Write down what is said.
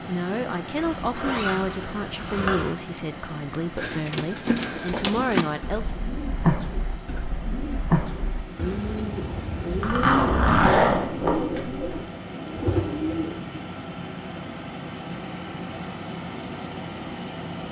"No, I cannot offer you our departure from Will's," he said kindly but firmly, "and to-morrow night Elsie..."